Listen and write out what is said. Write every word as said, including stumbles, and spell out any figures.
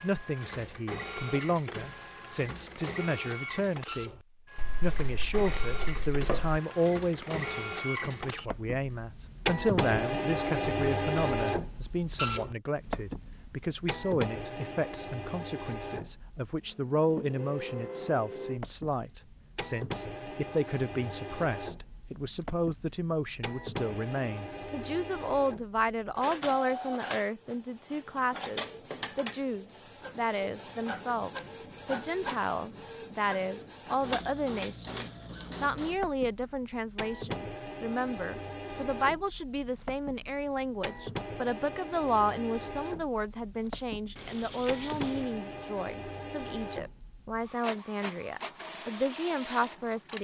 "Nothing," said he, "can be longer, since 'tis the measure of eternity. Nothing is shorter, since there is time always wanting to accomplish what we aim at." Until now this category of phenomena has been somewhat neglected, because we saw in it effects and consequences of which the rôle in emotion itself seemed slight, since, if they could have been suppressed, it was supposed that emotion would still remain. The Jews of old divided all dwellers on the earth into two classes: the Jews, that is, themselves; the Gentiles, that is, all the other nations. Not merely a different translation, remember, for the Bible should be the same in every language, but a book of the law in which some of the words had been changed and the original meaning destroyed. Of Egypt lies Alexandria, a busy and prosperous city